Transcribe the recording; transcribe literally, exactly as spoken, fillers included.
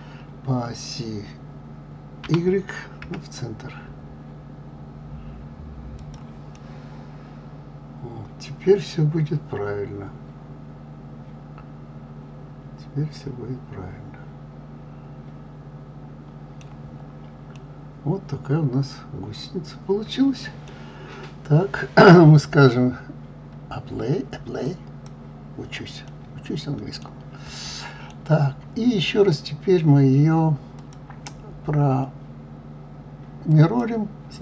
по оси Y в центр. Вот. Теперь все будет правильно. Теперь все будет правильно. Вот такая у нас гусеница получилась. Так, мы скажем apply, apply. Учусь, учусь английскому. Так, и еще раз теперь мы ее промиррорим.